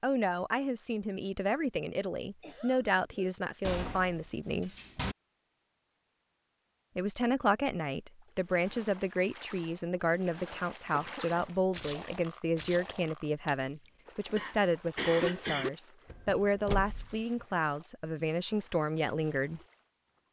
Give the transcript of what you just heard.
Oh no, I have seen him eat of everything in Italy. No doubt he is not feeling fine this evening. It was 10 o'clock at night. The branches of the great trees in the garden of the Count's house stood out boldly against the azure canopy of heaven, which was studded with golden stars, but where the last fleeting clouds of a vanishing storm yet lingered.